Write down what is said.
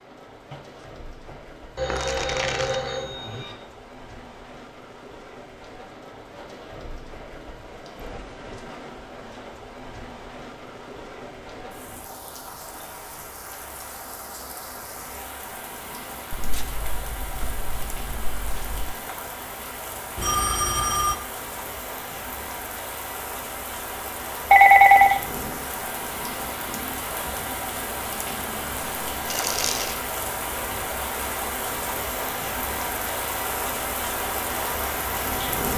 (no speech)